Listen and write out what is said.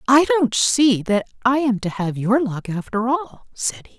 "I don't see that I am to have your luck after all," said he.